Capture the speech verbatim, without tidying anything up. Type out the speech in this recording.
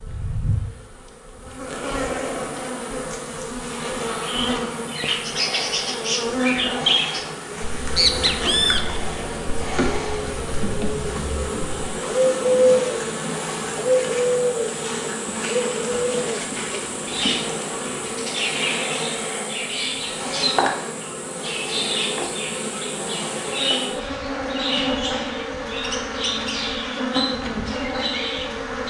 (no speech)